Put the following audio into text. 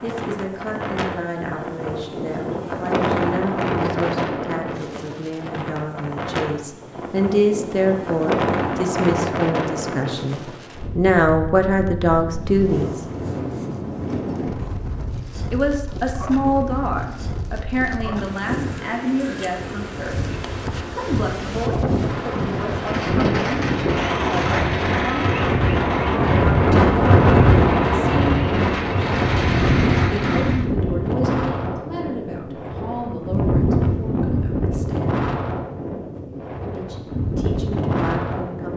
This is a company-run operation that requires minimal resource or capital to man the dog on the chase, and is, therefore, dismissed from the discussion. Now, what are the dog's duties? It was a small dog, apparently in the last agony of death from thirst. Unbluffable, but he was of hunger, clever, and wanted to dog was polite, seemingly unattached. They drove into the door noisily and clattered about in the hall and the lower rooms before going up the stairs. Did you teach him to bark when you come